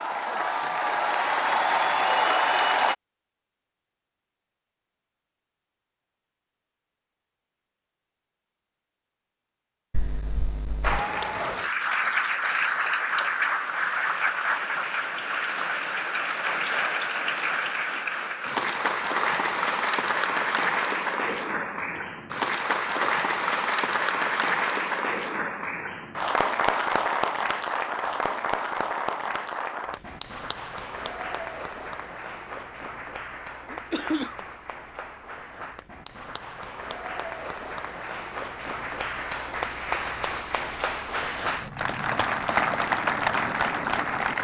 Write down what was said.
(no speech)